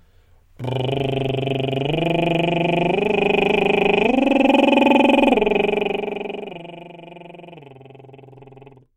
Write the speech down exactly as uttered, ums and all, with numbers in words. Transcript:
(no speech)